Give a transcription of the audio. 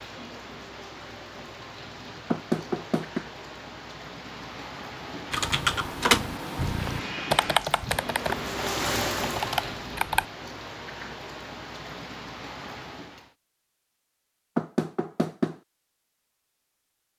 (no speech)